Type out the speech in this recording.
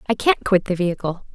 I can't quit the vehicle.